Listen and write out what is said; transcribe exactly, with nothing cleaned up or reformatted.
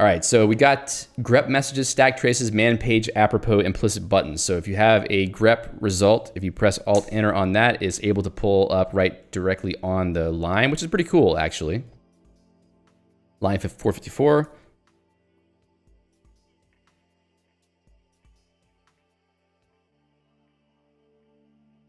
All right, so we got grep messages, stack traces, man page, apropos, implicit buttons. So if you have a grep result, if you press Alt Enter on that, it's able to pull up right directly on the line, which is pretty cool actually. Line four fifty-four.